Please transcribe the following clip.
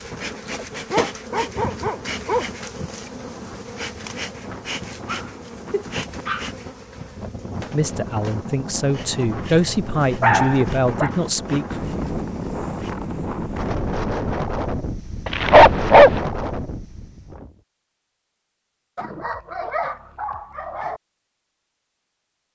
Mr. Allen thinks so too. Josie Pye and Julia Bell did not speak.